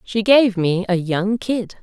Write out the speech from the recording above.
She gave me a young kid.